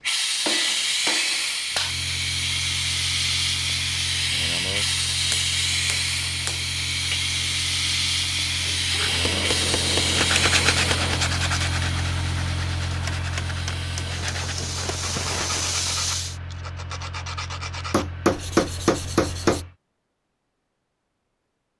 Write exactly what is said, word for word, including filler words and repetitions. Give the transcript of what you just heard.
(no speech)